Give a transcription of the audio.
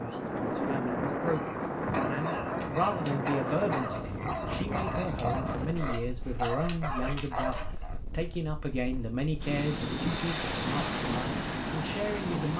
growth, and, rather than be a burden to him, she made her home for many years with her own younger brother, taking up again the many cares and duties of a mother's life, and sharing with the